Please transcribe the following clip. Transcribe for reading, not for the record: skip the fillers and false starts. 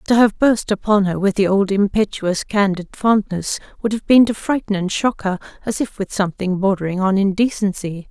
To have burst upon her with the old impetuous, candid fondness would have been to frighten and shock her as if with something bordering on indecency.